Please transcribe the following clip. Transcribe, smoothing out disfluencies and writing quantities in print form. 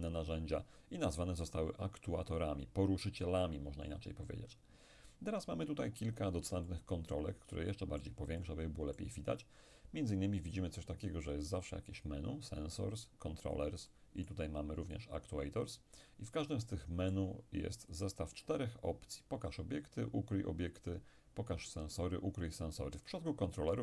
narzędzia i nazwane zostały aktuatorami, poruszycielami, można inaczej powiedzieć. Teraz mamy tutaj kilka dostępnych kontrolek, które jeszcze bardziej powiększę, aby było lepiej widać. Między innymi widzimy coś takiego, że jest zawsze jakieś menu, sensors, controllers i tutaj mamy również actuators. I w każdym z tych menu jest zestaw 4 opcji. Pokaż obiekty, ukryj obiekty, pokaż sensory, ukryj sensory. W przypadku kontrolerów